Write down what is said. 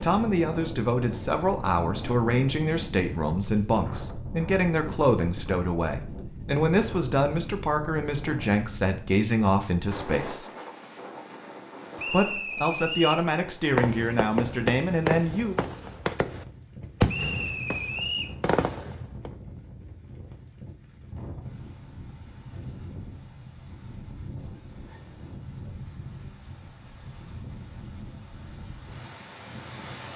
Tom and the others devoted several hours to arranging their staterooms and bunks and getting their clothing stowed away. And when this was done, Mr. Parker and Mr. Jenks sat gazing off into space. "But I'll set the automatic steering gear now, Mr. Damon, and then you..."